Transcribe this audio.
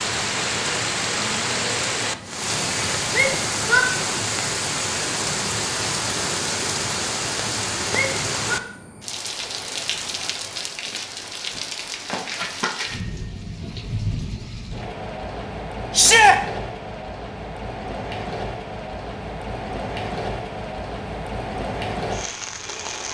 (no speech)